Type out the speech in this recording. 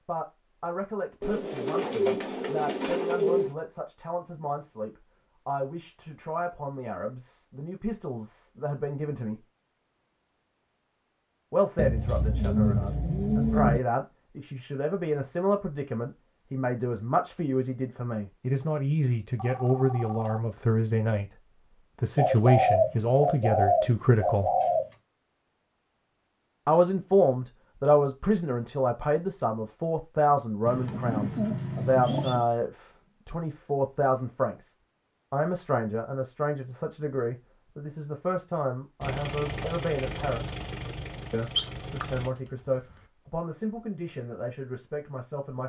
but I recollect perfectly wonderfully that being unwilling to let such talents as mine sleep, I wished to try upon the Arabs the new pistols that had been given to me. Well said, interrupted Shahrazad, and pray that, if you should ever be in a similar predicament, he may do as much for you as he did for me. It is not easy to get over the alarm of Thursday night. The situation is altogether too critical. I was informed that I was prisoner until I paid the sum of 4,000 Roman crowns, about 24,000 francs. I am a stranger, and a stranger to such a degree that this is the first time I have ever been at Paris, returned Monte Cristo, upon the simple condition that they should respect myself and my